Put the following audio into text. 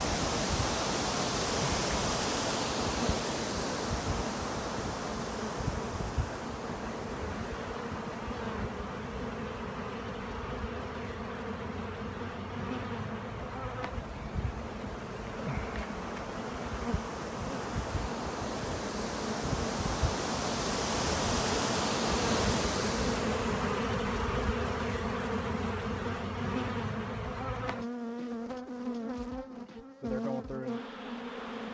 So they're going through.